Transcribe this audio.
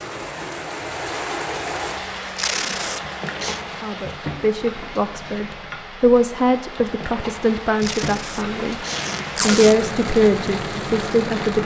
Albert, Bishop of Oxford, who was head of the Protestant branch of that family, and the heirs to peerage, assisted at the